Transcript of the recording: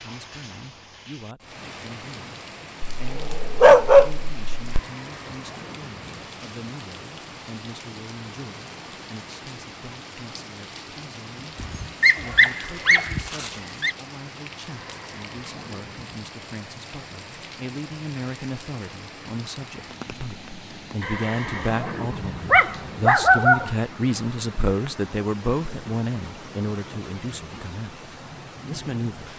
Thomas Brown, UWAT, Indeed, and information obtained from Mr. Gray of the New Road and Mr. William George, an extensive document of P-zones with the appropriately subzoned a lively chapter in the recent work of Mr. Francis Butler, a leading American authority on the subject, and began to back alternately, thus giving the cat reason to suppose that they were both at one end in order to induce her to come out. This maneuver